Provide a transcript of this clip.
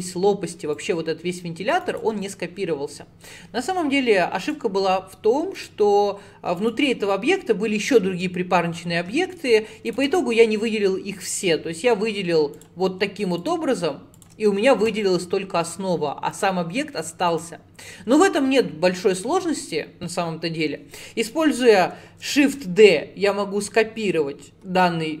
лопасти, вообще вот этот весь вентилятор, он не скопировался. На самом деле ошибка была в том, что внутри этого объекта были еще другие припарничные объекты, и по итогу я не выделил их все. То есть я выделил вот таким вот образом, и у меня выделилась только основа, а сам объект остался. Но в этом нет большой сложности на самом-то деле. Используя Shift-D, я могу скопировать данный